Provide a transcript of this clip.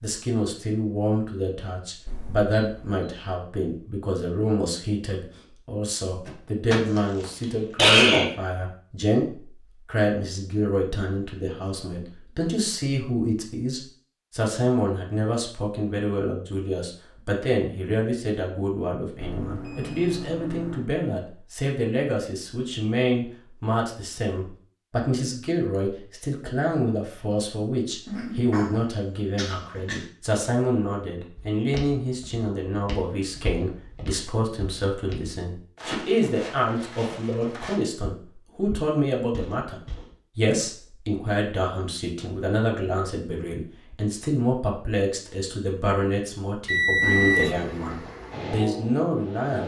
the skin was still warm to the touch, but that might have been because the room was heated. Also, the dead man was seated crying by the fire. "Jane," cried Mrs. Gilroy, turning to the housemaid, "don't you see who it is?" Sir Simon had never spoken very well of Julius, but then he rarely said a good word of anyone. "It leaves everything to Bernard, save the legacies, which remain much the same." But Mrs. Gilroy still clung with a force for which he would not have given her credit. Sir Simon nodded, and leaning his chin on the knob of his cane, disposed himself to listen. "She is the aunt of Lord Coniston, who told me about the matter." "Yes?" inquired Durham, sitting with another glance at Beryl, and still more perplexed as to the baronet's motive for bringing the young man. "There is no reliance